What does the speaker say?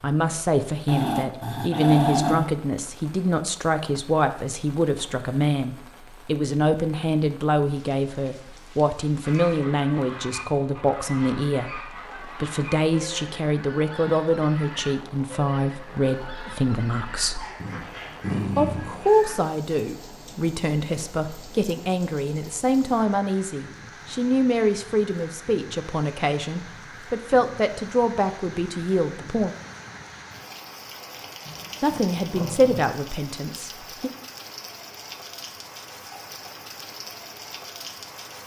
I must say for him that, even in his drunkenness, he did not strike his wife as he would have struck a man. It was an open-handed blow he gave her, what in familiar language is called a box on the ear. But for days she carried the record of it on her cheek in 5 red finger marks. "Of course I do," returned Hesper, getting angry and at the same time uneasy. She knew Mary's freedom of speech upon occasion, but felt that to draw back would be to yield the point. Nothing had been said about repentance.